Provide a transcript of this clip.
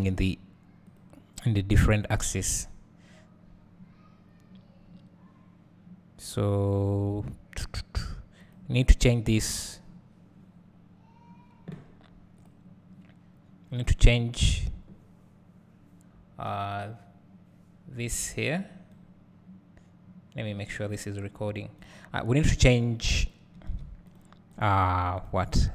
in the different axis. So need to change this. Need to change this here. Let me make sure this is recording. We need to change